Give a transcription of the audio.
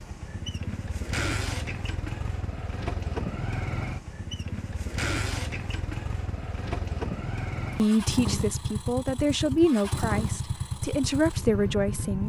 Teach this people that there shall be no Christ, to interrupt their rejoicing.